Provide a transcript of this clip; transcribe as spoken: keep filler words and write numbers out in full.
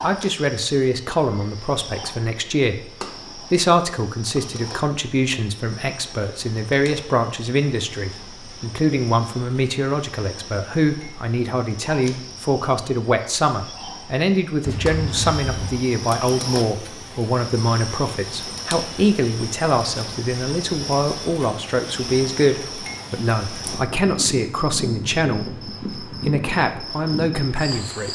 I've just read a serious column on the prospects for next year. This article consisted of contributions from experts in the various branches of industry, including one from a meteorological expert who, I need hardly tell you, forecasted a wet summer, and ended with a general summing up of the year by Old Moore, or one of the minor prophets. How eagerly we tell ourselves that in a little while all our strokes will be as good. But no, I cannot see it crossing the channel. In a cab, I am no companion for it.